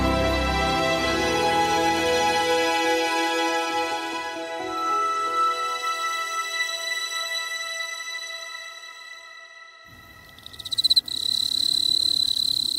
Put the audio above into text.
(no speech)